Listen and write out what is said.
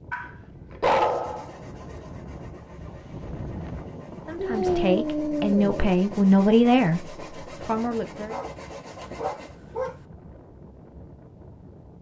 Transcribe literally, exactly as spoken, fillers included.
Sometimes take and no pay with nobody there. Farmer looked very